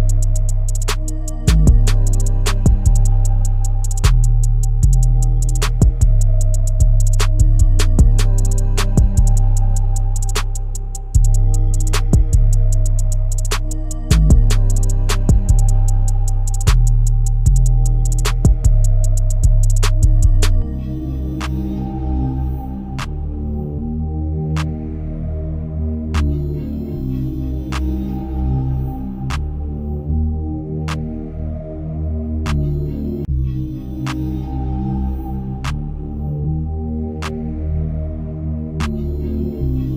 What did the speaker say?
(no speech)